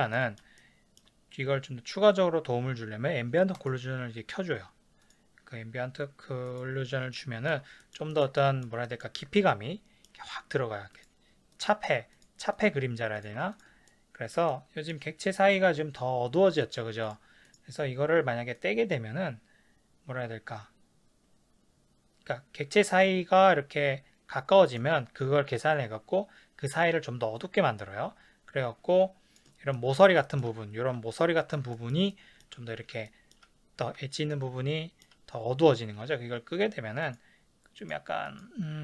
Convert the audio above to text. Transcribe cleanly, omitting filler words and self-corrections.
일단은 이걸 좀 추가적으로 도움을 주려면 앰비언트 콜루전을 이렇게 켜줘요. 그 앰비언트 콜루전을 주면은 좀 더 어떤 뭐라 해야 될까 깊이감이 확 들어가요. 차폐 그림자라 해야 되나? 그래서 요즘 객체 사이가 좀 더 어두워졌죠, 그죠? 그래서 이거를 만약에 떼게 되면은 뭐라 해야 될까? 그러니까 객체 사이가 이렇게 가까워지면 그걸 계산해 갖고 그 사이를 좀 더 어둡게 만들어요. 그래 갖고 이런 모서리 같은 부분, 이런 모서리 같은 부분이 좀 더 이렇게 더 엣지 있는 부분이 더 어두워지는 거죠. 이걸 끄게 되면은 좀 약간